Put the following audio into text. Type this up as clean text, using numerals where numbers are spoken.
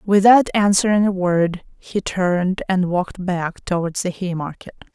Without answering a word, he turned and walked back towards the Haymarket.